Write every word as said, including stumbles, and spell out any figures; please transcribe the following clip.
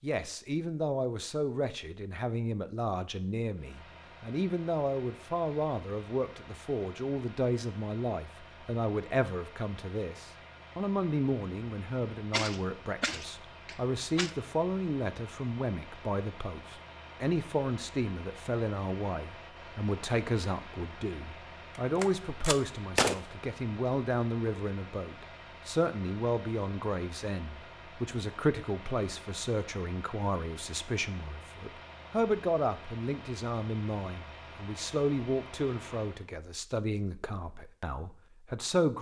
Yes, even though I was so wretched in having him at large and near me, and even though I would far rather have worked at the forge all the days of my life than I would ever have come to this. On a Monday morning, when Herbert and I were at breakfast, I received the following letter from Wemmick by the post. Any foreign steamer that fell in our way and would take us up would do. I had always proposed to myself to get him well down the river in a boat, certainly well beyond Gravesend, which was a critical place for search or inquiry if suspicion were afoot. Herbert got up and linked his arm in mine, and we slowly walked to and fro together, studying the carpet. Now had so